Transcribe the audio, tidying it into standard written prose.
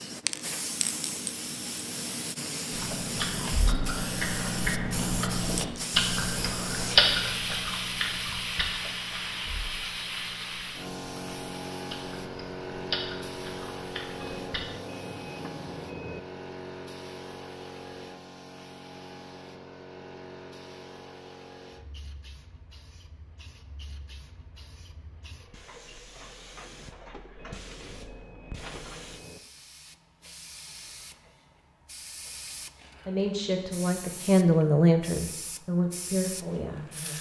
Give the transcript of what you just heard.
I made shift to light the candle in the lantern and looked fearfully after her.